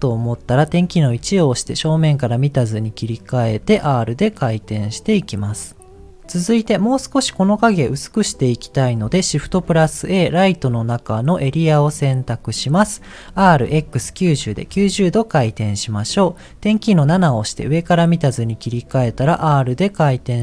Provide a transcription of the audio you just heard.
と思ったら点キーの1を押して正面から見た図に切り替えて R で回転していきます。続いてもう少しこの影薄くしていきたいので Shift+A ライトの中のエリアを選択します。RX90 で90度回転しましょう。点キーの7を押して上から見た図に切り替えたら R で回転